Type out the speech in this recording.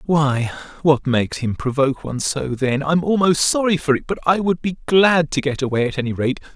Why, what makes him provoke one so then? I'm almost sorry for it, but I would be glad to get away at any rate.